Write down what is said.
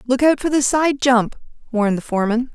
"Look out for the side jump," warned the foreman.